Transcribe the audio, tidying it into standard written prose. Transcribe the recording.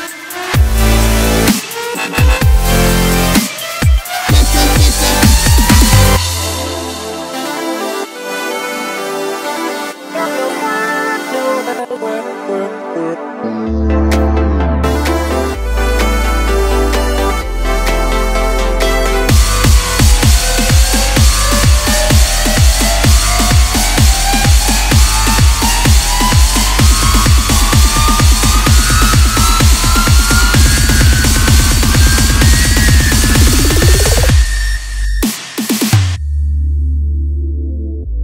(no speech)